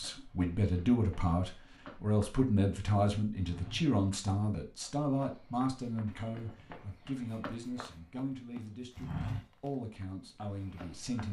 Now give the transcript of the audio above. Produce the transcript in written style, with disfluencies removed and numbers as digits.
we'd better do it apart, or else put an advertisement into the Cheer-on Star that Starlight, Marston & Co. are giving up business and going to leave the district, all accounts owing to be sent in